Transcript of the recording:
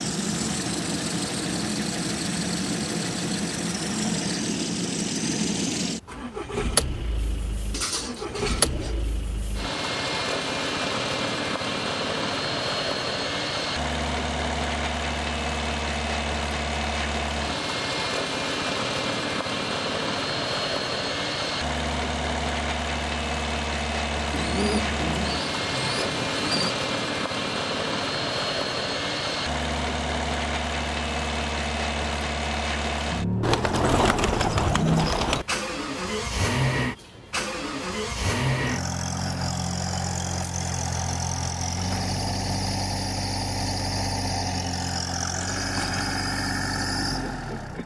(no speech)